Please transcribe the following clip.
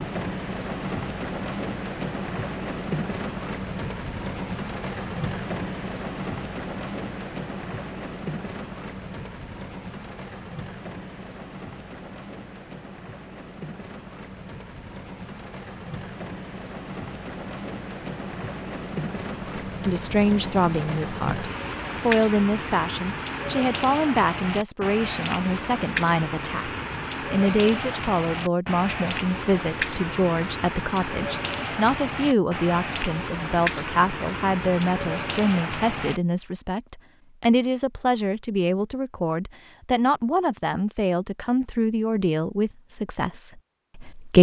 And a strange throbbing in his heart. Foiled in this fashion, she had fallen back in desperation on her second line of attack. In the days which followed Lord Marshmoreton's visit to George at the cottage, not a few of the occupants of Belpher Castle had their mettle sternly tested in this respect, and it is a pleasure to be able to record that not one of them failed to come through the ordeal with success.